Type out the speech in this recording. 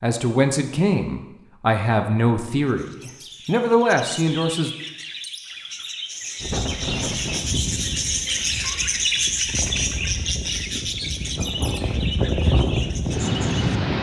As to whence it came, I have no theory. Nevertheless, he endorses...